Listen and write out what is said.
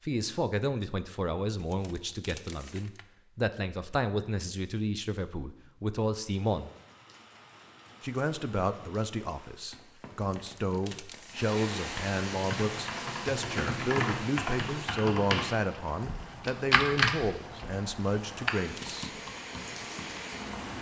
Phileas Fogg had only 24 hours more in which to get to London. That length of time was necessary to reach Liverpool, with all steam on. She glanced about the rusty office. Gaunt stove, shelves of tan law books, desk chair filled with newspapers so long sat upon that they were in holes and smudged to grayness.